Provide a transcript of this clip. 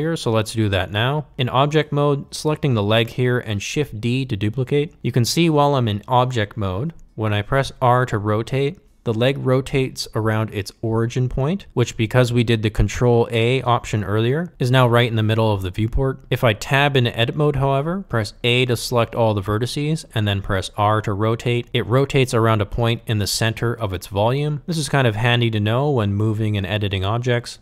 here, so let's do that now. In object mode, selecting the leg here and Shift D to duplicate. You can see while I'm in object mode, when I press R to rotate, the leg rotates around its origin point, which because we did the Control A option earlier, is now right in the middle of the viewport. If I tab into edit mode, however, press A to select all the vertices, and then press R to rotate, it rotates around a point in the center of its volume. This is kind of handy to know when moving and editing objects.